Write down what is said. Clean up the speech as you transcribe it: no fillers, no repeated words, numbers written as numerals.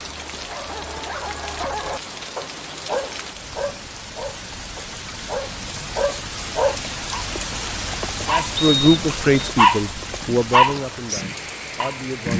Thanks to a group of tradespeople who were bobbing up and down, hardly a drunk